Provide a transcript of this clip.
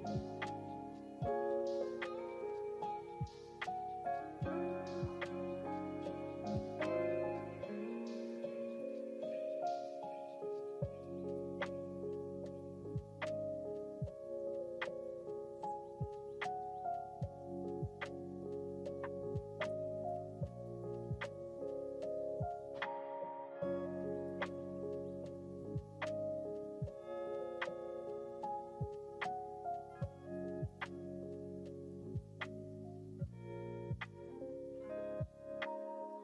(no speech)